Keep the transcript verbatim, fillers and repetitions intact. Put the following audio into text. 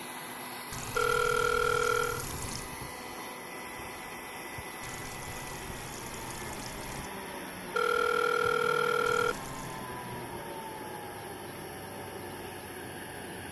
(no speech)